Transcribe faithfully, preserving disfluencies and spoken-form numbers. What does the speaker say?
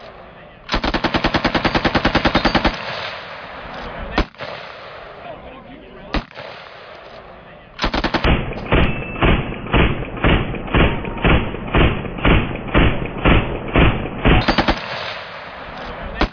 (no speech)